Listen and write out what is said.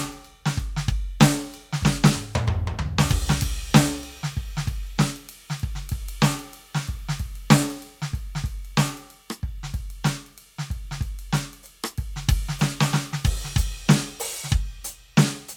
(no speech)